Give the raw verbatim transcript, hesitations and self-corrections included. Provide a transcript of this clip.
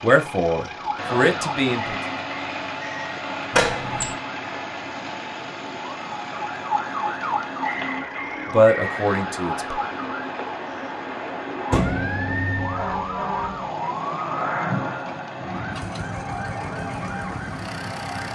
Wherefore, for it to be in but according to its power.